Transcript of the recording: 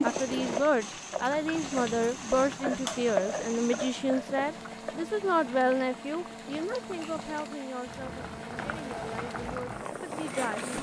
After these words, Aladdin's mother burst into tears, and the magician said, "This is not well, nephew. You must think of helping yourself and saving your life, or you will perfectly die."